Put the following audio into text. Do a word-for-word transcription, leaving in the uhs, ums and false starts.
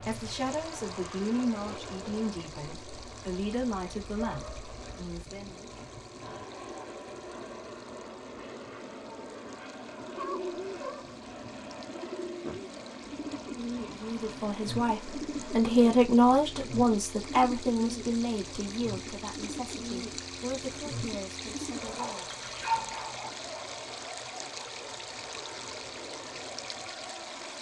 As the shadows of the gloomy March evening deepened, the leader lighted the lamp, and was then... He waited for his wife, and he had acknowledged at once that everything must be made to yield to that necessity. One of the courtiers had said a word.